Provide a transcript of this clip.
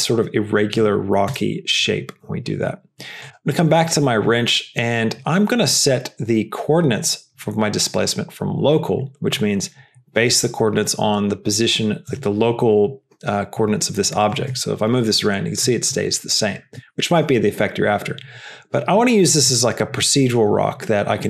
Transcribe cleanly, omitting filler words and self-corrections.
sort of irregular, rocky shape when we do that. I'm going to come back to my wrench and I'm going to set the coordinates for my displacement from local, which means base the coordinates on the position, like the local coordinates of this object. So if I move this around, you can see it stays the same, which might be the effect you're after. But I want to use this as like a procedural rock that I can